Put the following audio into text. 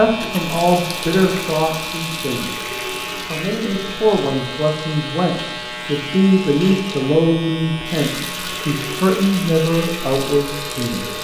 From all bitter frosty things. And then a poor one's blessings went to see beneath the lowly tent, whose curtains never outward seen.